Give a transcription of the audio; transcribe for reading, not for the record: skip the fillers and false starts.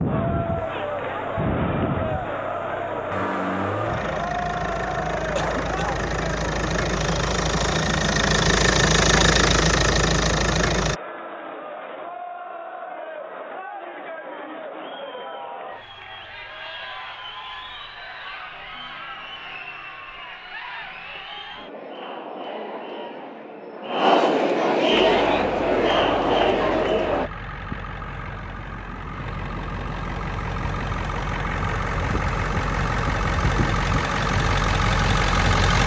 (no speech)